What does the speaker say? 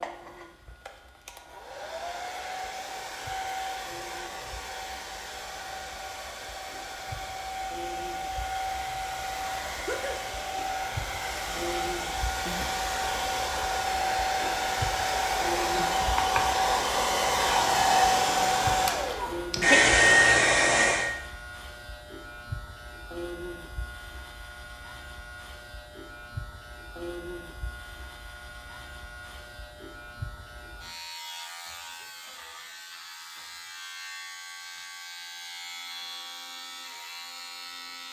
(no speech)